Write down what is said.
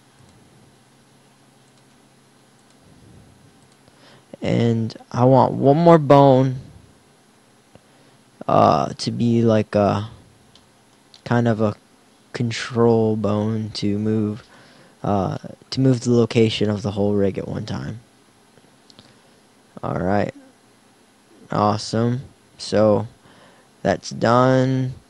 And I want one more bone to be like a kind of a control bone to move the location of the whole rig at one time. Alright, awesome. So that's done.